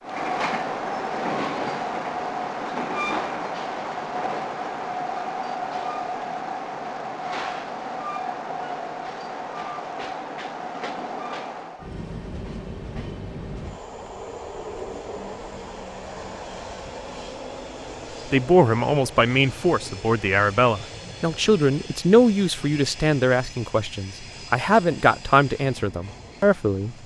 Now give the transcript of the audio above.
They bore him almost by main force aboard the Arabella. Now children, it's no use for you to stand there asking questions. I haven't got time to answer them. Carefully.